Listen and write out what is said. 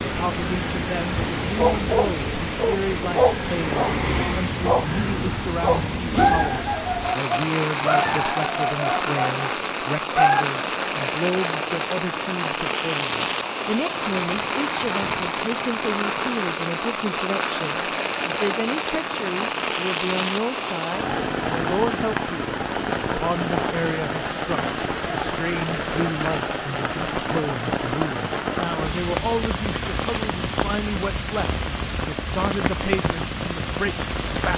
Off of each of them was a glowing globe whose fairy-like halo of the country immediately surrounding each column, where weird light reflected in the squares, rectangles, and globes that other cubes had formed. The next moment each of us had taken to his heels in a different direction. "If there's any treachery, it will be on your side, and the Lord help you." Upon this area had struck a strange blue light from the deep dome of the moon. Now, as they were all reduced to puddles of slimy wet flesh that dotted the pavement in the great, vast